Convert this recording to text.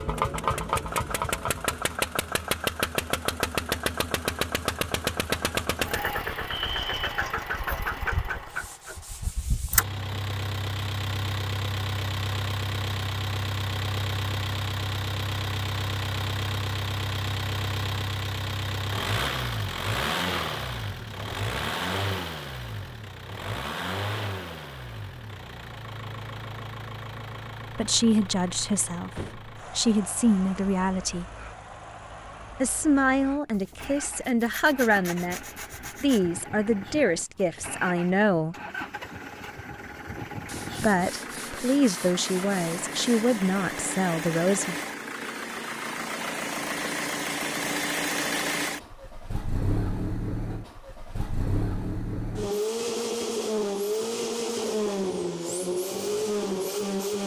But she had judged herself. She had seen the reality. A smile and a kiss and a hug around the neck. These are the dearest gifts I know. But, pleased though she was, she would not sell the rosy.